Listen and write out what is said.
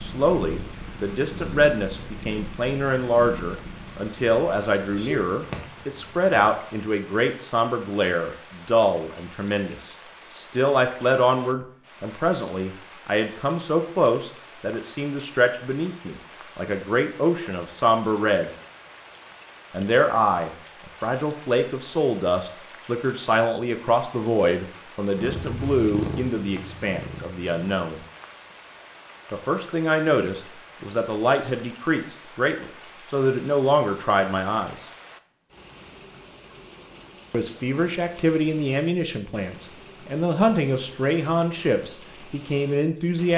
Slowly, the distant redness became plainer and larger, until, as I drew nearer, it spread out into a great somber glare, dull and tremendous. Still I fled onward, and presently I had come so close that it seemed to stretch beneath me, like a great ocean of somber red. And there I, a fragile flake of soul dust, flickered silently across the void, from the distant blue into the expanse of the unknown. The first thing I noticed was that the light had decreased greatly, so that it no longer tried my eyes. There was feverish activity in the ammunition plants, and the hunting of stray Han ships became an enthusiastic